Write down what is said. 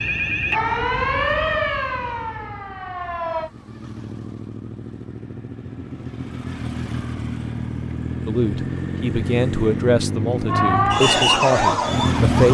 He began to address the multitude. This was haughty, the face